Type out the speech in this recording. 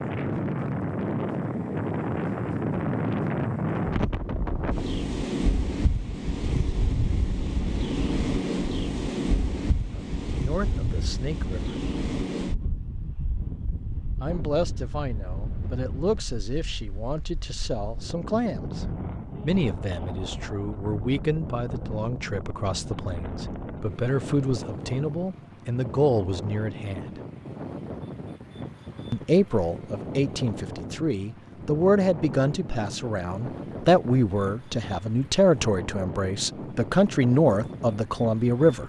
North of the Snake River. I'm blessed if I know, but it looks as if she wanted to sell some clams. Many of them, it is true, were weakened by the long trip across the plains, but better food was obtainable and the goal was near at hand. In April of 1853, the word had begun to pass around that we were to have a new territory to embrace, the country north of the Columbia River.